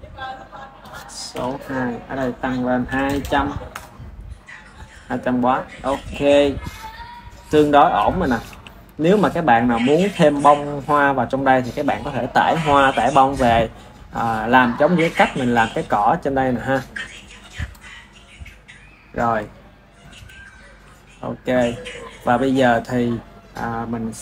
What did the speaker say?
số 2 ở đây tăng lên 200W. Ok, tương đối ổn rồi nè. Nếu mà các bạn nào muốn thêm bông hoa vào trong đây thì các bạn có thể tải hoa tải bông về, làm giống như cách mình làm cái cỏ trên đây nè ha. Rồi ok, và bây giờ thì mình